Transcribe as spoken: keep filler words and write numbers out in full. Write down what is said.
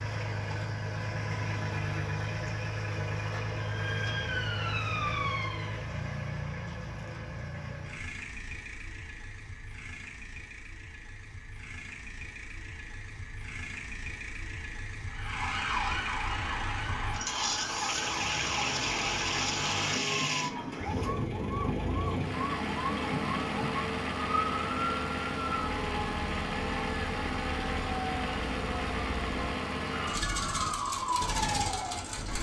(no speech)